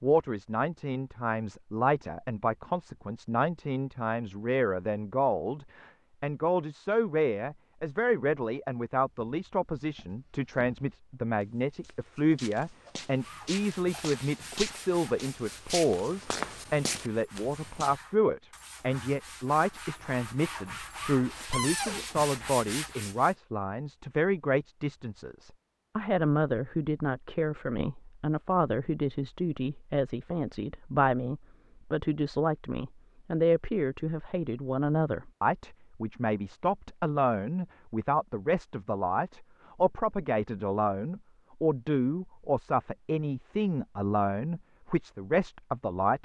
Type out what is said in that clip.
Water is 19 times lighter and by consequence 19 times rarer than gold, and gold is so rare as very readily and without the least opposition to transmit the magnetic effluvia and easily to admit quicksilver into its pores and to let water pass through it. And yet light is transmitted through pellucid solid bodies in right lines to very great distances. I had a mother who did not care for me, and a father who did his duty, as he fancied, by me, but who disliked me, and they appear to have hated one another. Light, which may be stopped alone without the rest of the light, or propagated alone, or do or suffer anything alone, which the rest of the light